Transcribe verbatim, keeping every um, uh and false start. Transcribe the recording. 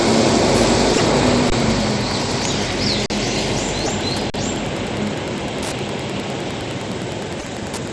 (no speech)